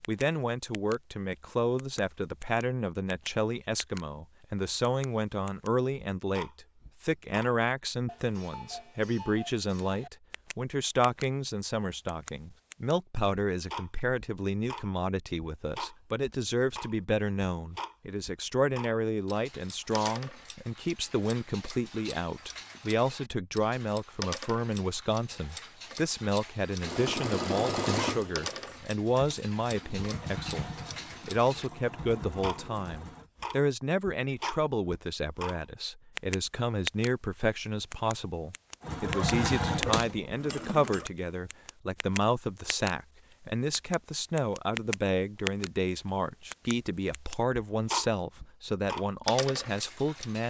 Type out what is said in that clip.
We then went to work to make clothes after the pattern of the Netchelli Eskimo, and the sewing went on early and late. Thick anoraks and thin ones, heavy breeches and light, winter stockings and summer stockings. Milk powder is a comparatively new commodity with us, but it deserves to be better known. It is extraordinarily light and strong and keeps the wind completely out. We also took dry milk from a firm in Wisconsin. This milk had an addition of malt and sugar and was, in my opinion, excellent. It also kept good the whole time. There is never any trouble with this apparatus. It has come as near perfection as possible. It was easy to tie the end of the cover together like the mouth of the sack, and this kept the snow out of the bag during the day's march. Key to be a part of oneself so that one always has full command